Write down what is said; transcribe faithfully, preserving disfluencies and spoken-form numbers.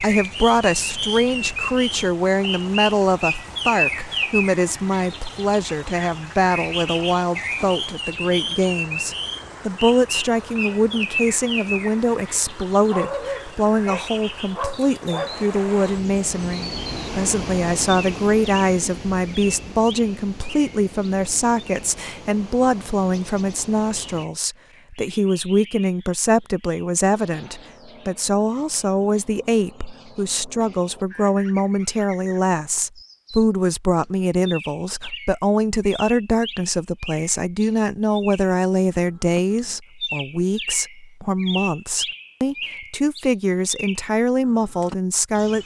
I have brought a strange creature wearing the metal of a Thark, whom it is my pleasure to have battle with a wild thoat at the great games. The bullet striking the wooden casing of the window exploded, blowing a hole completely through the wood and masonry. Presently I saw the great eyes of my beast bulging completely from their sockets and blood flowing from its nostrils. That he was weakening perceptibly was evident, but so also was the ape, whose struggles were growing momentarily less. Food was brought me at intervals, but owing to the utter darkness of the place, I do not know whether I lay there days, or weeks, or months. Two figures entirely muffled in scarlet